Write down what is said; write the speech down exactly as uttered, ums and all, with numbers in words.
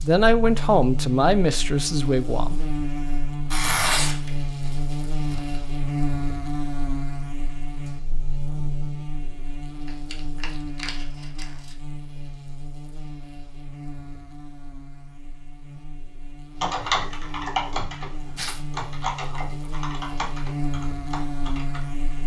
Then I went home to my mistress's wigwam.